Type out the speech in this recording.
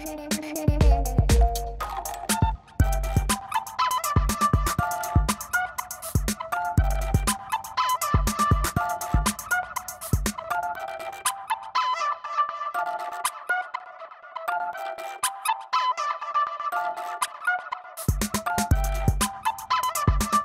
(no speech)